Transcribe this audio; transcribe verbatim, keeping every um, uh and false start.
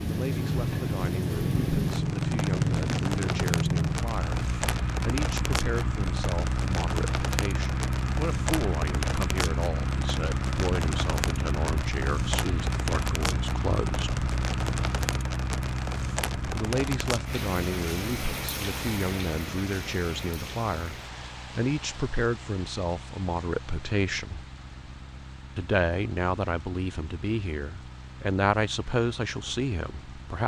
The ladies left the dining room because the two young men moved their chairs near the fire, and each prepared for himself a moderate potation. "What a fool I am to come here at all," he said, throwing himself into an armchair as soon as the front door was closed. The ladies left the dining room because the two young men drew their chairs near the fire, and each prepared for himself a moderate potation. "Today, now that I believe him to be here, and that I suppose I shall see him,